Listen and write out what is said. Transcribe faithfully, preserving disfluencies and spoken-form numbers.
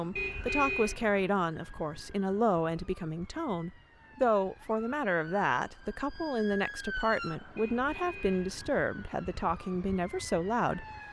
The talk was carried on, of course, in a low and becoming tone, though, for the matter of that, the couple in the next apartment would not have been disturbed had the talking been ever so loud,